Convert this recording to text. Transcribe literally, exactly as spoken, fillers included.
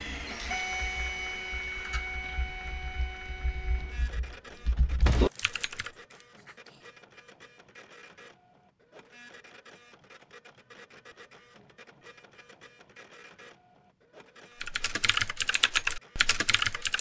(no speech)